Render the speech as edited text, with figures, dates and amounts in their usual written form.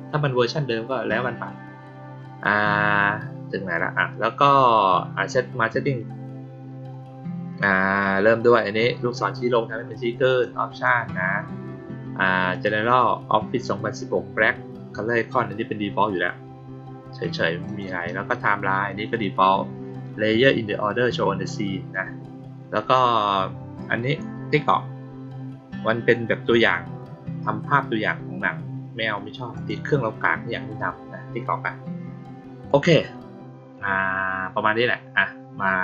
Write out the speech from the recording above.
ถ้ามันเวอร์ชันเดิมก็แล้วกันไปถึงไหนละแล้วก็มาเซตติ้งเริ่มด้วยอันนี้ลูกศรชี้ลงทำให้เป็นชี้ขึ้นออปชั่นนะ General Office 2016 Black Color Icon อันนี้เป็น Default อยู่แล้วเฉยๆไม่มีอะไรแล้วก็ Timeline อันนี้ก็ Default Layer in the order show on the scene นะแล้วก็อันนี้ติ๊กออกมันเป็นแบบตัวอย่างทำภาพตัวอย่างของหนังไม่ชอบติดเครื่องเรากากอย่างที่ทำนะติ๊กออกโอเคประมาณนี้แหละมา